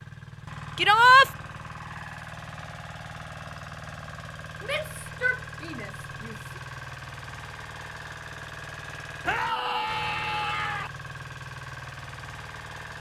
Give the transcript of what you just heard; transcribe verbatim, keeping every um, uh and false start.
Get off! Mister Penis, you... Ah!